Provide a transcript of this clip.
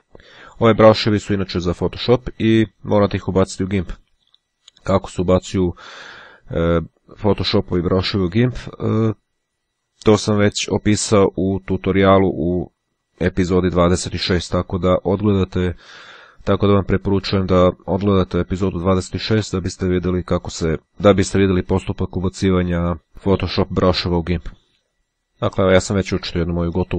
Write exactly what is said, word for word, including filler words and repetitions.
Ove brauševi su inače za Photoshop i morate ih ubaciti u GIMP. Kako se ubacuju e, Photoshopovi brauševi u GIMP, e, to sam već opisao u tutorijalu u epizodi dvadeset šest, tako da odgledate, tako da vam preporučujem da odgledate epizodu dvadeset šest da biste vidjeli kako se, da biste vidjeli postupak ubacivanja Photoshop brauševa u GIMP. Dakle, ja sam već učitio jednu moju gotovu